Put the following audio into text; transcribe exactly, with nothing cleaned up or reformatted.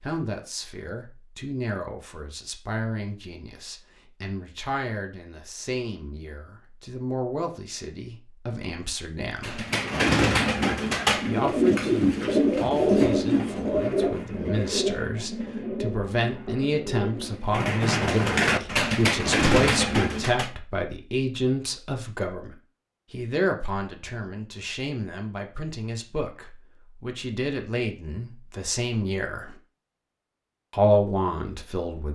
found that sphere too narrow for his aspiring genius and retired in the same year to the more wealthy city of Amsterdam. He offered to use all his influence with the ministers to prevent any attempts upon his liberty, which is twice protected by the agents of government. He thereupon determined to shame them by printing his book, which he did at Leyden the same year. Hollow wand filled with